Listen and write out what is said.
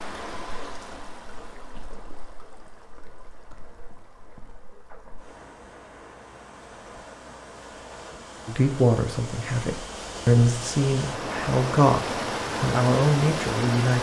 Deep water, something heavy. And seeing how God and our own nature will unite